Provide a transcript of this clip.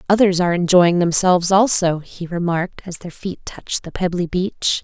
"Others are enjoying themselves also," he remarked as their feet touched the pebbly beach.